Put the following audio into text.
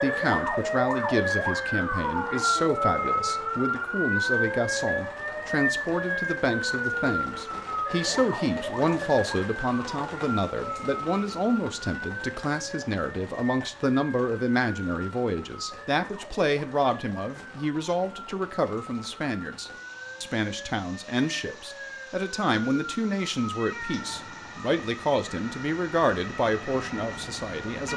The account which Raleigh gives of his campaign is so fabulous, with the coolness of a Gascon transported to the banks of the Thames. He so heaps one falsehood upon the top of another that one is almost tempted to class his narrative amongst the number of imaginary voyages. That which play had robbed him of, he resolved to recover from the Spaniards, Spanish towns and ships, at a time when the two nations were at peace, rightly caused him to be regarded by a portion of society as a